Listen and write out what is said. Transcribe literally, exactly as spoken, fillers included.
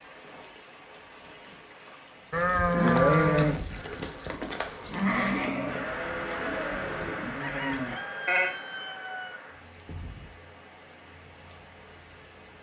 (no speech)